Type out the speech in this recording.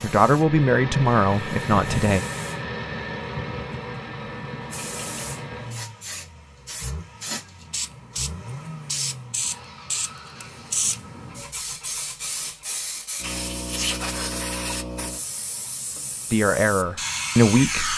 Your daughter will be married tomorrow, if not today. Be our error. In a week,